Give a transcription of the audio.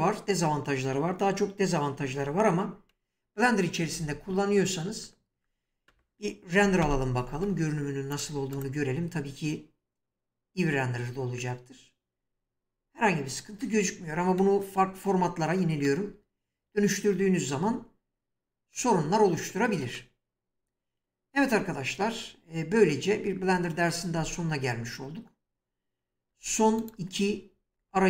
var, dezavantajları var. Daha çok dezavantajları var ama Blender içerisinde kullanıyorsanız bir render alalım bakalım. Görünümünün nasıl olduğunu görelim. Tabii ki Eevee Render'da olacaktır. Herhangi bir sıkıntı gözükmüyor ama bunu farklı formatlara yineliyorum. Dönüştürdüğünüz zaman sorunlar oluşturabilir. Evet arkadaşlar, böylece bir Blender dersinin daha sonuna gelmiş olduk. Son 2